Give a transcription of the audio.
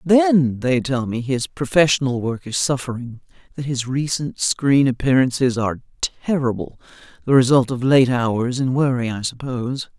Then they tell me his professional work is suffering, that his recent screen appearances are terrible, the result of late hours and worry, I suppose.